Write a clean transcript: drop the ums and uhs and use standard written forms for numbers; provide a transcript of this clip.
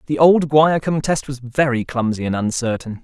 The old Guiacum test was very clumsy and uncertain.